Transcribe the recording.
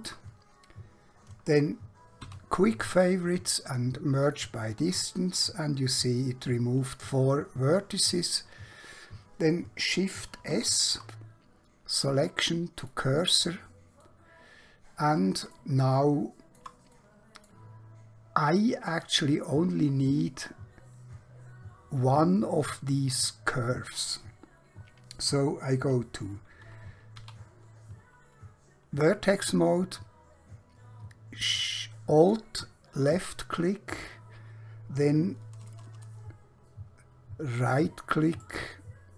then quick favorites and merge by distance, and you see it removed 4 vertices. Then Shift S, selection to cursor, and now I actually only need one of these curves. So I go to vertex mode, Alt left click, then right click